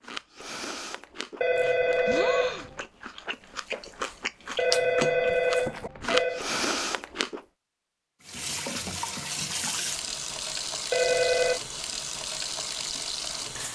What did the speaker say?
(no speech)